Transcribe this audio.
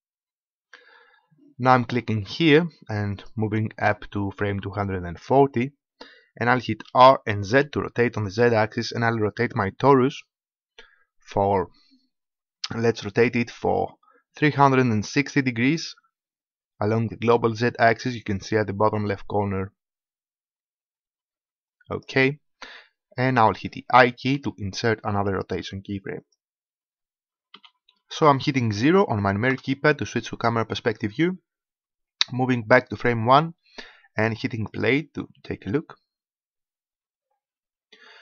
Now I'm clicking here and moving up to frame 240, and I'll hit R and Z to rotate on the Z axis, and I'll rotate my torus for, let's rotate it for 360 degrees along the global Z axis. You can see at the bottom left corner. Okay, and now I'll hit the I key to insert another rotation keyframe. So I'm hitting 0 on my numeric keypad to switch to camera perspective view, moving back to frame 1 and hitting play to take a look.